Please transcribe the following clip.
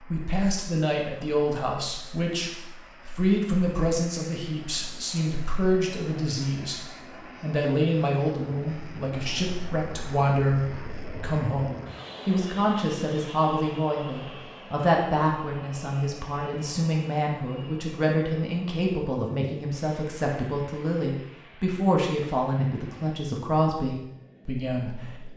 We passed the night at the old house, which, freed from the presence of the heaps, seemed purged of the disease, and I lay in my old room like a shipwrecked wanderer come home. He was conscious of his hobbly boyhood, of that backwardness on his part in assuming manhood which had rendered him incapable of making himself acceptable to Lily before she had fallen into the clutches of Crosby. Began